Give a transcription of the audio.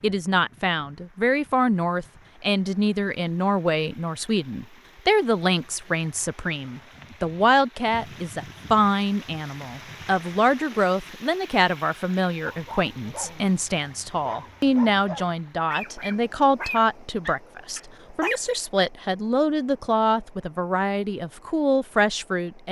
It is not found very far north and neither in Norway nor Sweden. There the lynx reigns supreme. The wildcat is a fine animal, of larger growth than the cat of our familiar acquaintance, and stands tall. We now joined Dot, and they called Tot to breakfast, for Mr. Split had loaded the cloth with a variety of cool, fresh fruit